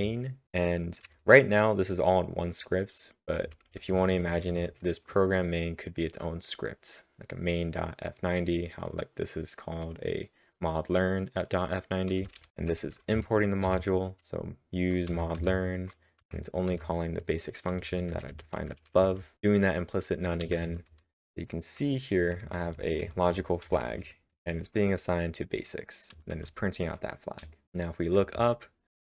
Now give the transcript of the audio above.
And right now this is all in one script, but if you want to imagine it, this program main could be its own script, like a main.f90, how like this is called a mod learn at .f90, and this is importing the module. So use mod learn, and it's only calling the basics function that I defined above, doing that implicit none again. You can see here I have a logical flag and it's being assigned to basics, then it's printing out that flag. Now if we look up,